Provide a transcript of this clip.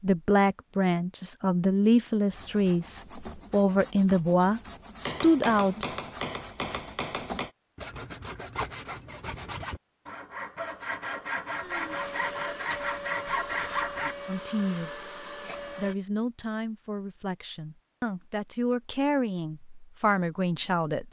The black branches of the leafless trees over in the Bois stood out continued. There is no time for reflection. "That you were carrying," Farmer Green shouted.